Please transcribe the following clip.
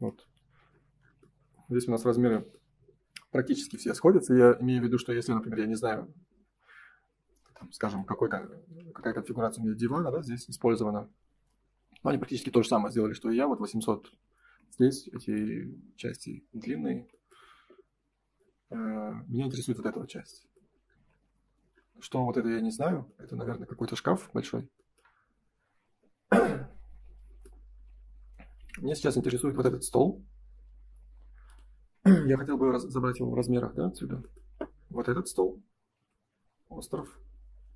Вот. Здесь у нас размеры практически все сходятся. Я имею в виду, что если, например, я не знаю, там, скажем, какая конфигурация у меня дивана, да, здесь использована, но они практически то же самое сделали, что и я. Вот 800 здесь, эти части длинные. Меня интересует вот эта вот часть. Что вот это я не знаю. Это, наверное, какой-то шкаф большой. Меня сейчас интересует вот этот стол. Я хотел бы забрать его в размерах, да, отсюда. Вот этот стол. Остров.